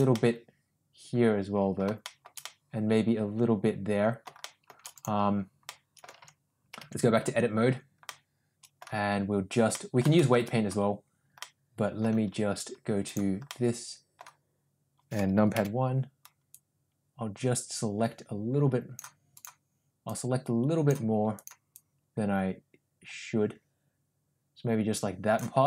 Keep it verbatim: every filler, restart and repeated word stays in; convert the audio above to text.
little bit here as well though, and maybe a little bit there. Um, let's go back to edit mode, and we'll just, we can use weight paint as well, but let me just go to this and numpad one. I'll just select a little bit, I'll select a little bit more than I should. So maybe just like that part.